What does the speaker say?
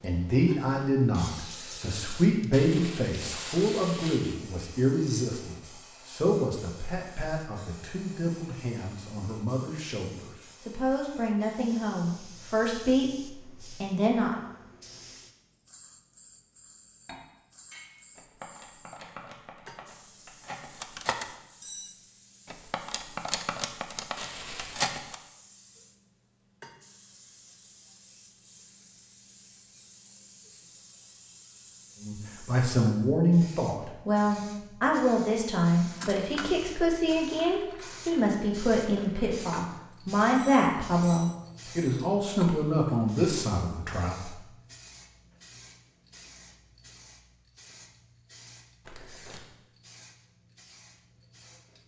Indeed I did not. The sweet baby face, full of glee, was irresistible. So was the pat-pat of the two dimpled hands on her mother's shoulders. Suppose bring nothing home. First beat, and then not. By some warning thought. Well, I will this time, but if he kicks pussy again, he must be put in the pitfall. Mind that, Pablo. It is all simple enough on this side of the trap.